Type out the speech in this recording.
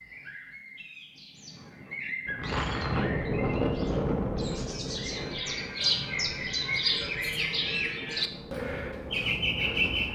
(no speech)